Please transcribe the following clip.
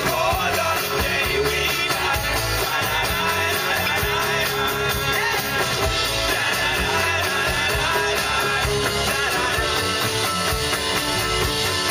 (no speech)